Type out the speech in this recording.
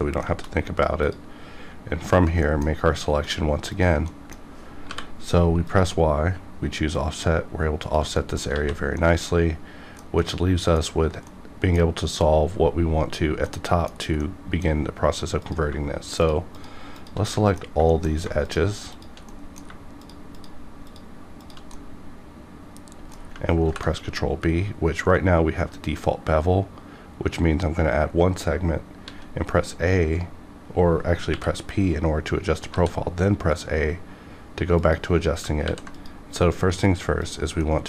so we don't have to think about it. And from here, make our selection once again. So we press Y, we choose offset, we're able to offset this area very nicely, which leaves us with being able to solve what we want to at the top to begin the process of converting this. So let's select all these edges, and we'll press Control B, which right now we have the default bevel, which means I'm going to add one segment and press A, or actually press P in order to adjust the profile, then press A to go back to adjusting it. So first things first is we want